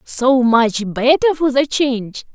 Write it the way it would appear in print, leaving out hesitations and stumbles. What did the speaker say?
So much better for the change.